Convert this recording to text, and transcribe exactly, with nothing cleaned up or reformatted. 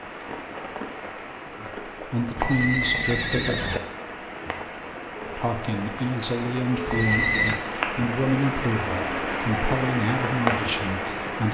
When the twins drifted talking easily and fluently, in woman approval, compelling admiration, and